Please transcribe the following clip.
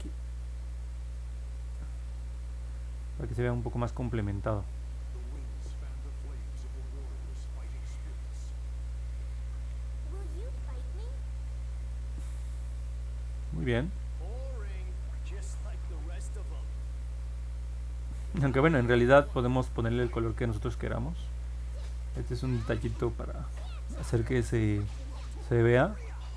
aquí, para que se vea un poco más complementado. Muy bien. Aunque bueno, en realidad podemos ponerle el color que nosotros queramos. Este es un detallito para hacer que se vea